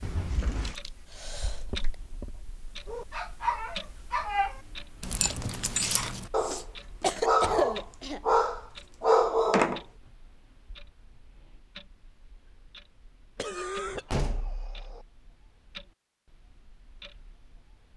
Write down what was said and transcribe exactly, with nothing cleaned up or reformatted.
(no speech)